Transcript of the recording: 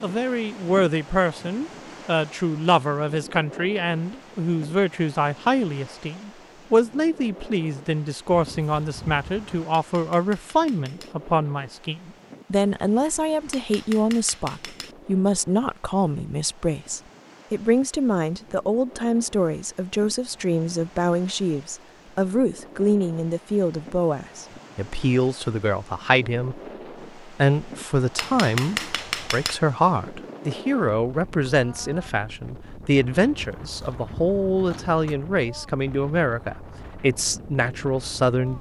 A very worthy person, a true lover of his country, and whose virtues I highly esteem, was lately pleased in discoursing on this matter to offer a refinement upon my scheme. Then, unless I am to hate you on the spot, you must not call me Miss Brace. It brings to mind the old-time stories of Joseph's dreams of bowing sheaves, of Ruth gleaning in the field of Boaz. He appeals to the girl to hide him, and for the time breaks her heart. The hero represents, in a fashion, the adventures of the whole Italian race coming to America, its natural southern